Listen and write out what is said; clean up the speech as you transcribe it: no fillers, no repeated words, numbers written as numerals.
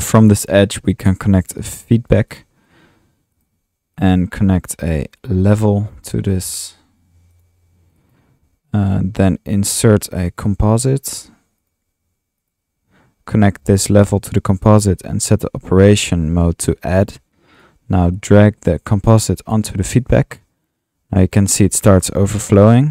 from this edge we can connect a feedback and connect a level to this. Then insert a composite. Connect this level to the composite and set the operation mode to add. Now drag the composite onto the feedback. Now you can see it starts overflowing.